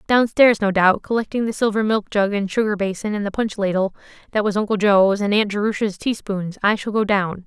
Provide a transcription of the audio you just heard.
Downstairs, no doubt, collecting the silver milk jug and sugar basin and the punch ladle that was Uncle Joe's and Aunt Jerusha's teaspoons, I shall go down.